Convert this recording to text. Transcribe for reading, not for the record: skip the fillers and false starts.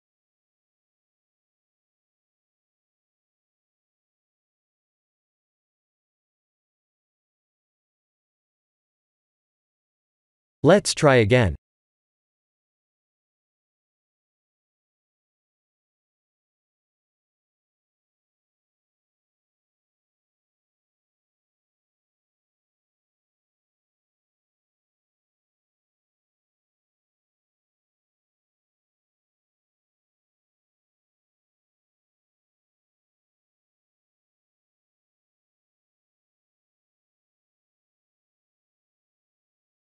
Let's try again.